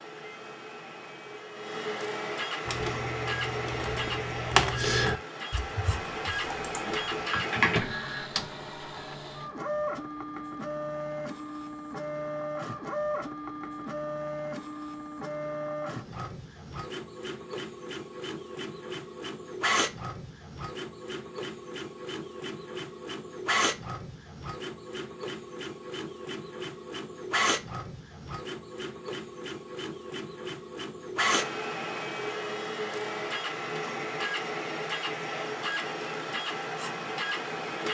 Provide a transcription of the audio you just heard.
(no speech)